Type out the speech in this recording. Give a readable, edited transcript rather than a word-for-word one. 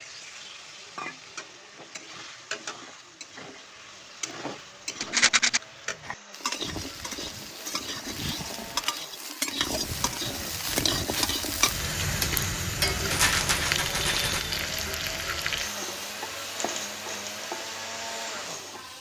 (no speech)